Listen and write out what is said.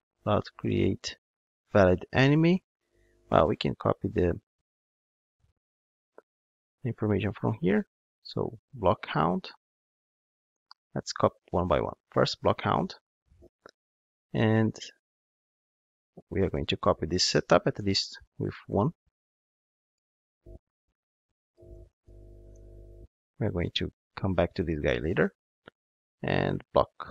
about create valid enemy. Well, we can copy the information from here. So block count. Let's copy one by one. First block count, and we are going to copy this setup at least with 1. We're going to come back to this guy later and block